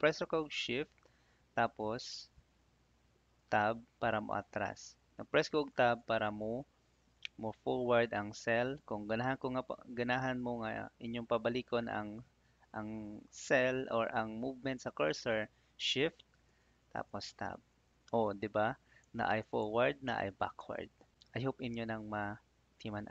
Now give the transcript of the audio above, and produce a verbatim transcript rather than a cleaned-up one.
press ko shift tapos tab para mo atras. Na-press ko tab para mo mo forward ang cell. Kung ganahan ko nga ganahan mo nga inyong pabalikon ang ang cell or ang movement sa cursor, shift tapos tab. Oh, di ba? Na ay forward, na ay backward. I hope inyo nang ma-timan